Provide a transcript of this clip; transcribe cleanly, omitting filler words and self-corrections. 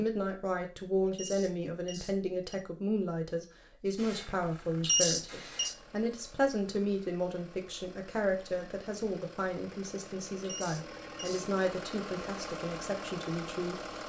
midnight ride to warn his enemy of an impending attack of moonlighters is most powerful and imperative, and it is pleasant to meet in modern fiction a character that has all the fine inconsistencies of life, and is neither too fantastic an exception to the truth,